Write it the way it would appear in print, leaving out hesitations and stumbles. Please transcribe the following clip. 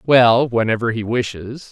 Well, whenever he wishes.